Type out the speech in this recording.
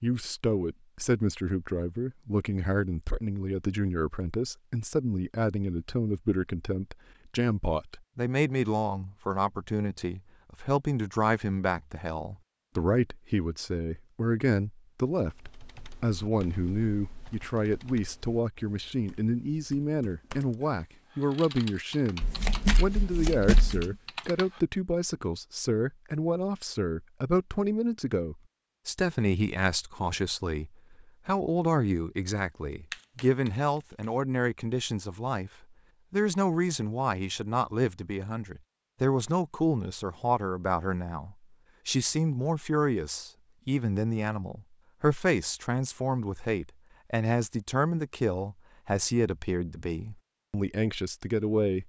"You stow it," said Mr. Hoopdriver, looking hard and threateningly at the junior apprentice, and suddenly adding in a tone of bitter contempt, "Jam pot." They made me long for an opportunity of helping to drive him back to hell. "The right," he would say, or again, "the left." As one who knew, you try at least to walk your machine in an easy manner, and whack, you are rubbing your shin. "Went into the yard, sir, got out the 2 bicycles, sir, and went off, sir, about 20 minutes ago." "Stephanie," he asked cautiously, "how old are you, exactly? Given health and ordinary conditions of life, there is no reason why he should not live to be 100. There was no coolness or hauteur about her now. She seemed more furious even than the animal. Her face transformed with hate, and as determined to kill as he had appeared to be. "Only anxious to get away,"